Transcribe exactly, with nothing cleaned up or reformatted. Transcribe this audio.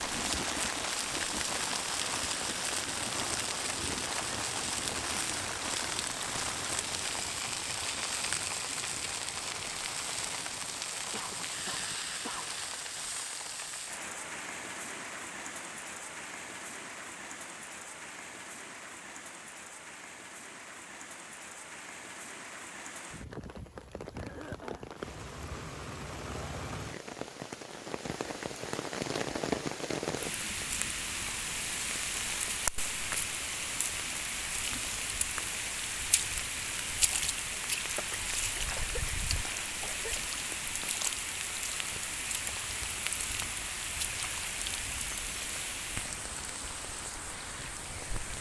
(no speech)